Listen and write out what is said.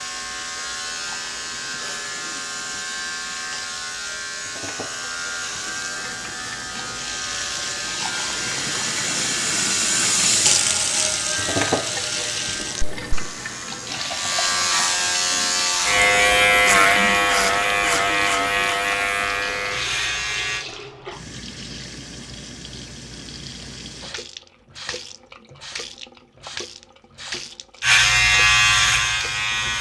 (no speech)